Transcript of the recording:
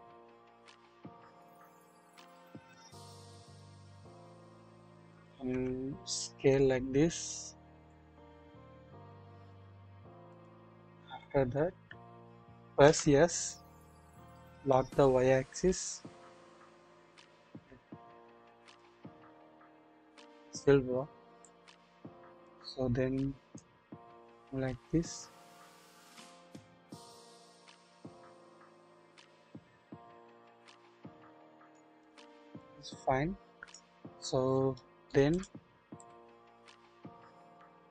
and scale like this. After that, press yes, lock the y-axis. Still work. So then like this. It's fine. So then